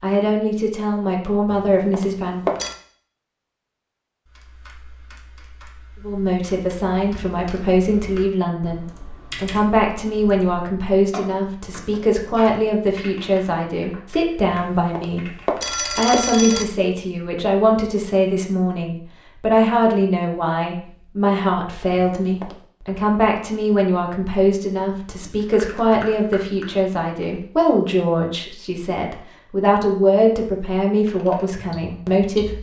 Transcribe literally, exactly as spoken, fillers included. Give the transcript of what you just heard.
I had only to tell my poor mother of Missus Van motive assigned for my proposing to leave London, and come back to me when you are composed enough to speak as quietly of the future as I do. Sit down by me. I have something to say to you which I wanted to say this morning, but I hardly know why. My heart failed me. And come back to me when you are composed enough to speak as quietly of the future as I do. Well, George, she said, without a word to prepare me for what was coming. Motive?